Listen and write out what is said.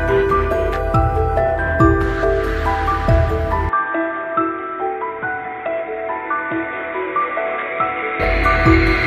(no speech)